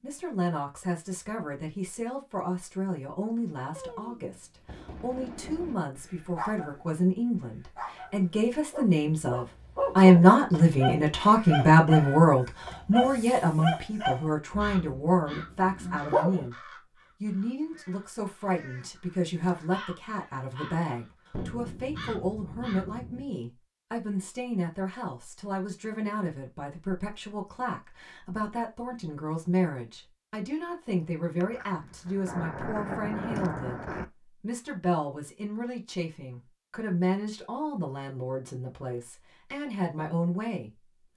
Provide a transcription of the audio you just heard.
Mr. Lennox has discovered that he sailed for Australia only last August, only 2 months before Frederick was in England, and gave us the names of, I am not living in a talking, babbling world, nor yet among people who are trying to worm facts out of me. You needn't look so frightened because you have let the cat out of the bag to a faithful old hermit like me. I've been staying at their house till I was driven out of it by the perpetual clack about that Thornton girl's marriage. I do not think they were very apt to do as my poor friend Hale did. Mr. Bell was inwardly chafing, could have managed all the landlords in the place, and had my own way.